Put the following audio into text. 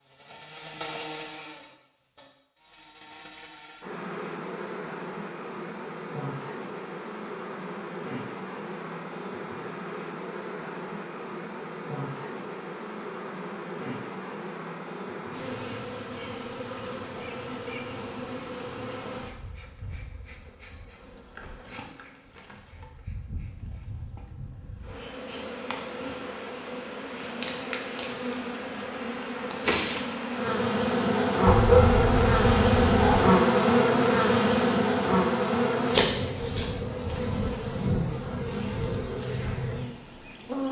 (no speech)